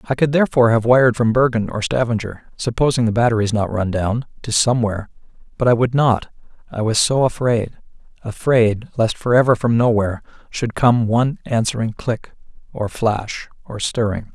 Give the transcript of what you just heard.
I could therefore have wired from Bergen or Stavanger, supposing the batteries not run down, to somewhere, but I would not. I was so afraid lest forever from nowhere should come one answering click, or flash, or stirring.